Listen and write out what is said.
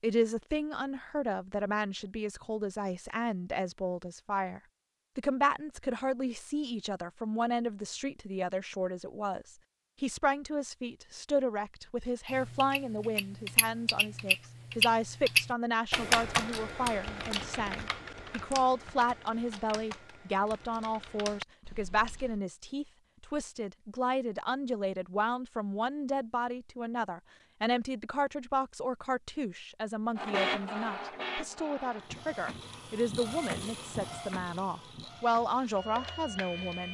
It is a thing unheard of that a man should be as cold as ice and as bold as fire. The combatants could hardly see each other from one end of the street to the other, short as it was. He sprang to his feet, stood erect, with his hair flying in the wind, his hands on his hips, his eyes fixed on the National Guardsmen who were firing, and sang. He crawled flat on his belly, galloped on all fours, took his basket in his teeth, twisted, glided, undulated, wound from one dead body to another, and emptied the cartridge box or cartouche as a monkey opens a nut. Pistol without a trigger. It is the woman that sets the man off. Well, Enjolras has no woman.